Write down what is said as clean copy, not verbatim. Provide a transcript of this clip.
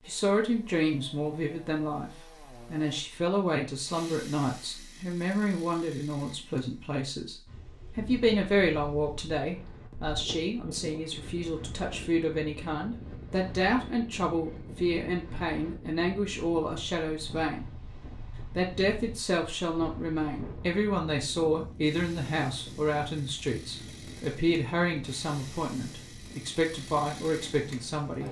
She saw it in dreams more vivid than life, and as she fell away to slumber at nights, her memory wandered in all its pleasant places. "Have you been a very long walk today?" asked she, on seeing his refusal to touch food of any kind. "That doubt and trouble, fear and pain, and anguish all are shadows vain. That death itself shall not remain." Everyone they saw, either in the house or out in the streets, appeared hurrying to some appointment, expected by or expecting somebody.